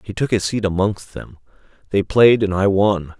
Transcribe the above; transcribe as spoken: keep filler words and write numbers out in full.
He took his seat amongst them. They played, and I won.